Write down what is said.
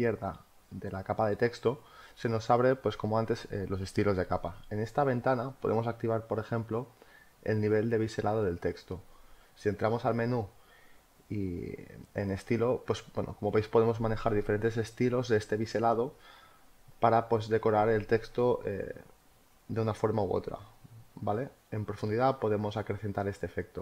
izquierda de la capa de texto se nos abre, pues como antes, los estilos de capa. En esta ventana podemos activar, por ejemplo, el nivel de biselado del texto. Si entramos al menú y en estilo, pues bueno, como veis podemos manejar diferentes estilos de este biselado para pues decorar el texto de una forma u otra, ¿vale? En profundidad podemos acrecentar este efecto.